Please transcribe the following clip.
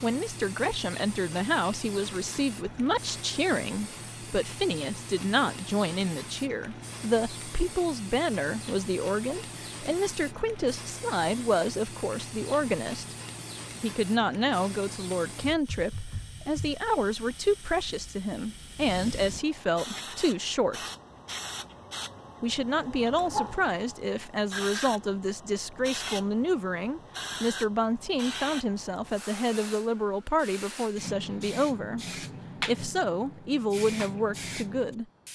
When Mr. Gresham entered the house, he was received with much cheering, but Phineas did not join in the cheer. The People's Banner was the organ, and Mr. Quintus Slide was, of course, the organist. He could not now go to Lord Cantrip, as the hours were too precious to him, and, as he felt, too short. We should not be at all surprised if, as the result of this disgraceful manoeuvring, Mr. Bonteen found himself at the head of the Liberal party before the session be over. If so, evil would have worked to good.